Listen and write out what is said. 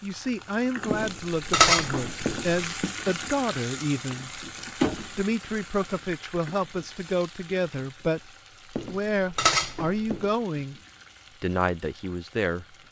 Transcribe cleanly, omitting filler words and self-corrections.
You see, I am glad to look upon her as a daughter, even. Dmitri Prokofitch will help us to go together, but where are you going? Denied that he was there,